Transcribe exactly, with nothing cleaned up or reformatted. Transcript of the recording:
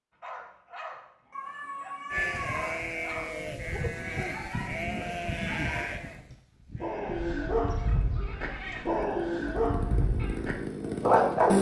(no speech)